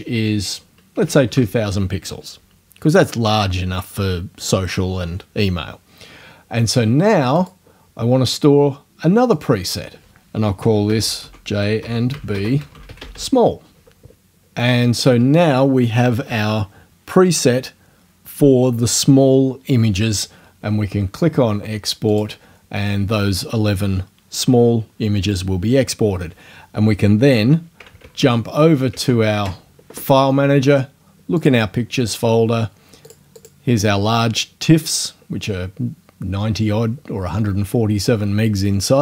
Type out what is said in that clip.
is, let's say 2000 pixels, because that's large enough for social and email. And so now I want to store another preset, and I'll call this J and B small. And so now we have our preset for the small images, and we can click on export, and those 11 small images will be exported. And we can then jump over to our file manager, look in our pictures folder. Here's our large TIFFs, which are 90 odd or 147 megs in size.